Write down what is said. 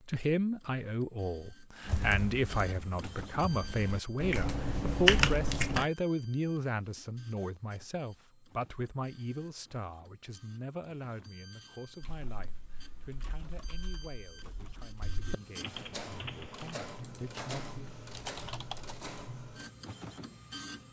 To him I owe all, and if I have not become a famous whaler, the fault rests neither with Niels Anderson nor with myself, but with my evil star, which has never allowed me in the course of my life to encounter any whale with which I might have engaged in honourable combat. Which